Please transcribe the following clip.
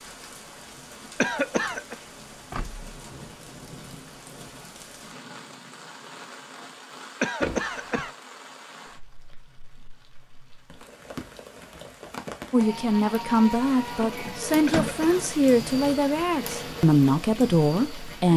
Well, you can never come back, but send your friends here to lay their eggs. And knock at the door.